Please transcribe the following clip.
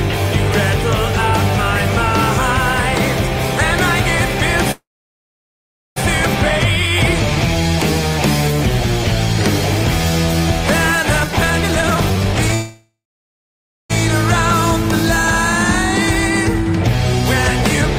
(no speech)